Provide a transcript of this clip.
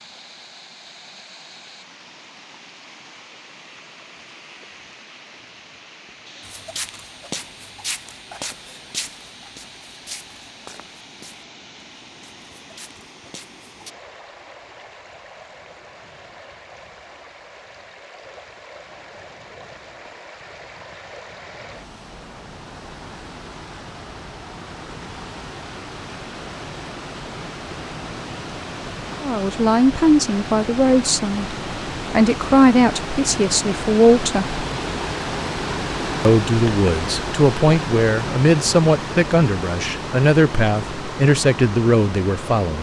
Was lying panting by the roadside, and it cried out piteously for water. Rode through the woods to a point where, amid somewhat thick underbrush, another path intersected the road they were following.